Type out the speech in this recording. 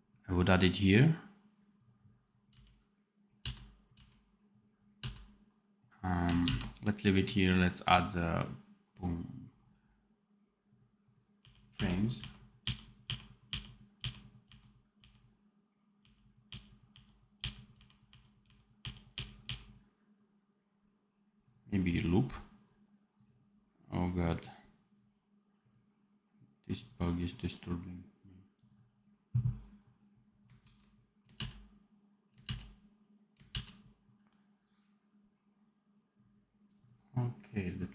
I would add it here. Let's leave it here. Let's add the frames. Maybe a loop. Oh god, this bug is disturbing me. Okay,